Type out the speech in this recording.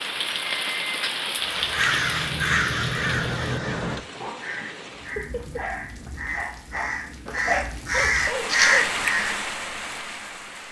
(no speech)